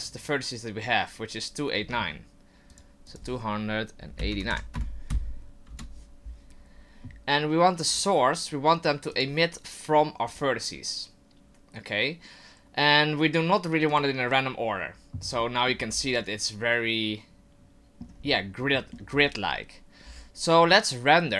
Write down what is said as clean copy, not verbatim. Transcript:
the vertices that we have, which is 289. So 289. And we want the source, we want them to emit from our vertices. Okay, and we do not really want it in a random order. So now you can see that it's very, yeah, grid-like. So let's render